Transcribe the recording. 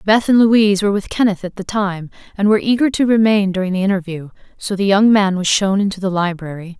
Beth and Louise were with Kenneth at the time and were eager to remain during the interview, so the young man was shown into the library.